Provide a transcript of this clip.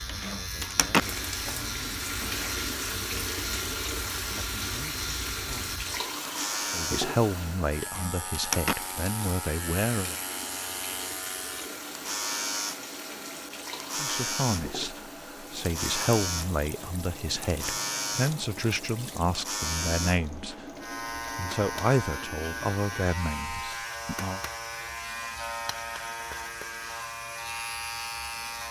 His helm lay under his head. Then were they ware of it. Piece of harness, save his helm lay under his head. Then Sir Tristram asked them their names, and so either told other their names.